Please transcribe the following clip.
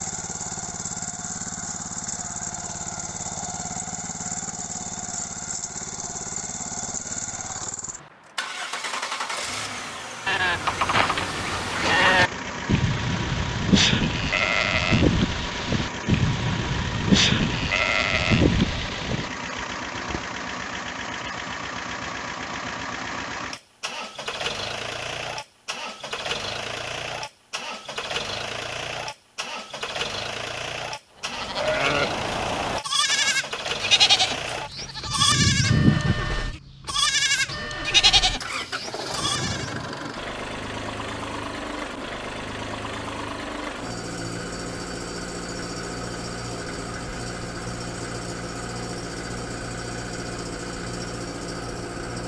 (no speech)